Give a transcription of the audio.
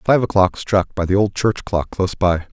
5 o'clock struck by the old church clock close by.